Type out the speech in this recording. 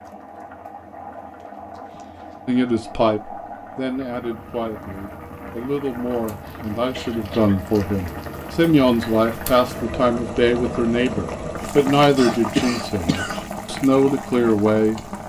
at his pipe, then added quietly, "A little more, and I should have done for him." Semyon's wife passed the time of day with her neighbor, but neither did she so much. Snow to clear away,